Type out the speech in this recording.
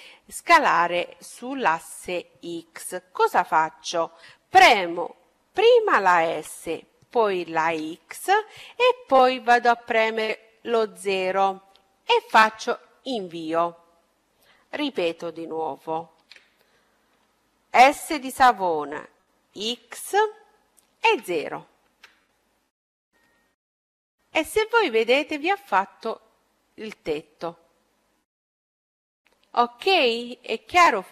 scalare sull'asse X. Cosa faccio? Premo prima la S, poi la X e poi vado a premere lo 0 e faccio invio. Ripeto di nuovo. S di Savona, X e 0. E se voi vedete vi ha fatto il tetto. Ok? È chiaro?